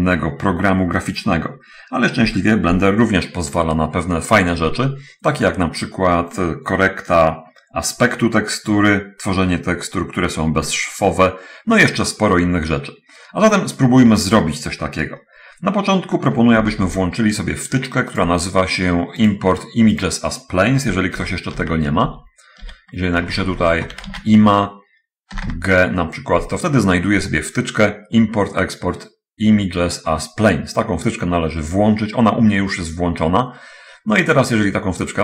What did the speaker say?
programu graficznego. Ale szczęśliwie Blender również pozwala na pewne fajne rzeczy, takie jak na przykład korekta aspektu tekstury, tworzenie tekstur, które są bezszwowe, no i jeszcze sporo innych rzeczy. A zatem spróbujmy zrobić coś takiego. Na początku proponuję, abyśmy włączyli sobie wtyczkę, która nazywa się Import Images as Planes, jeżeli ktoś jeszcze tego nie ma. Jeżeli napiszę tutaj imag na przykład, to wtedy znajduję sobie wtyczkę Import Export Images as Planes. Taką wtyczkę należy włączyć, ona u mnie już jest włączona. No i teraz, jeżeli taką wtyczkę